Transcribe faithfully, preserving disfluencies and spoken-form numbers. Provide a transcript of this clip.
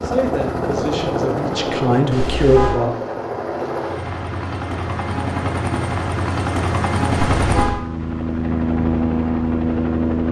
Say that physicians of each kind who cure well.